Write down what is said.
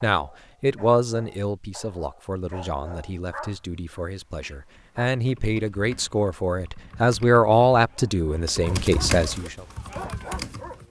Now, it was an ill piece of luck for Little John that he left his duty for his pleasure, and he paid a great score for it, as we are all apt to do in the same case as you shall.